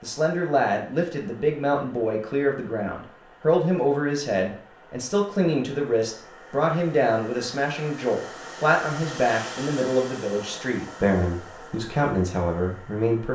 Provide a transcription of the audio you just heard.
The slender lad lifted the big mountain boy clear of the ground, hurled him over his head, and still clinging to the wrist, brought him down with a smashing jolt, flat on his back in the middle of the village street. Baron, whose countenance, however, remained perfectly